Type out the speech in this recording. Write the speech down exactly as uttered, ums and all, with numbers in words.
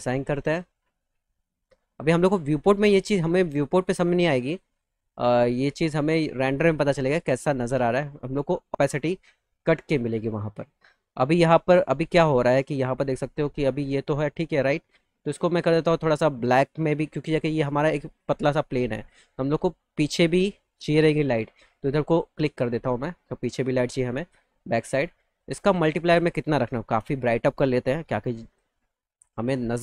Sign करते हैं। अभी हम लोग को व्यू पोर्ट में ये चीज़ हमें व्यू पोर्ट पे समझ नहीं आएगी, आ, ये चीज़ हमें रेंडर में पता चलेगा कैसा नज़र आ रहा है। हम लोग को ऑपेसिटी कट के मिलेगी वहाँ पर। अभी यहाँ पर अभी क्या हो रहा है कि यहाँ पर देख सकते हो कि अभी ये तो है ठीक है राइट, तो इसको मैं कर देता हूँ थोड़ा सा ब्लैक में भी, क्योंकि जाके ये हमारा एक पतला सा प्लेन है, हम लोग को पीछे भी चाहिए रहेगी लाइट, तो इधर को क्लिक कर देता हूँ मैं, तो पीछे भी लाइट चाहिए हमें बैक साइड। इसका मल्टीप्लायर में कितना रखना है, काफ़ी ब्राइट अप कर लेते हैं क्या कि हमें नजर